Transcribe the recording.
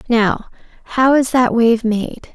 Now, how is that wave made?